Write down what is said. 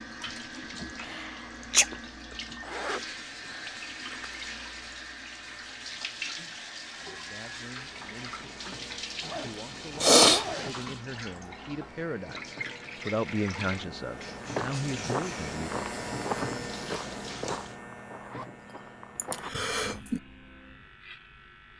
Holding in her hand the key to paradise without being conscious of. Now he is going to read it.